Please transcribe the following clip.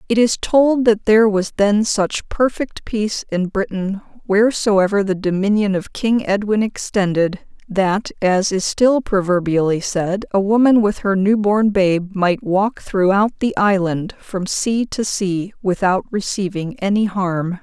It is told that there was then such perfect peace in Britain wheresoever the dominion of King Edwin extended, that, as is still proverbially said, a woman with her newborn babe might walk throughout the island from sea to sea without receiving any harm.